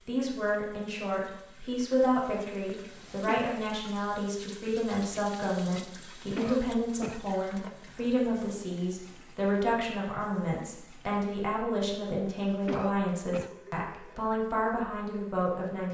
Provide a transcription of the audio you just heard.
These were, in short, peace without victory, the right of nationalities to freedom and self-government, the independence of Poland, freedom of the seas, the reduction of armaments, and the abolition of entangling alliances, falling far behind in the vote of 1900.